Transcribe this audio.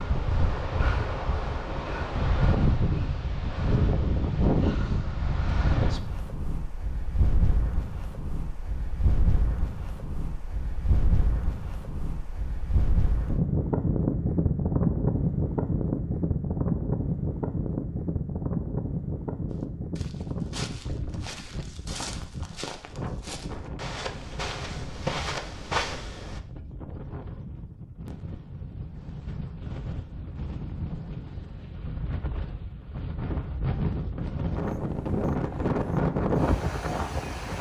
(no speech)